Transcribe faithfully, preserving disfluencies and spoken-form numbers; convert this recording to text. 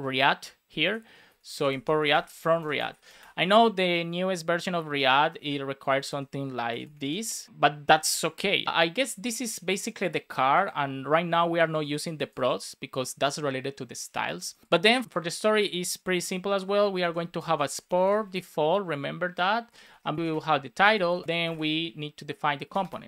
React here. So import React from React. I know the newest version of React, it requires something like this, but that's okay. I guess this is basically the car, and right now we are not using the prods because that's related to the styles. But then for the story, it's pretty simple as well. We are going to have a sport default, remember that, and we will have the title. Then we need to define the component.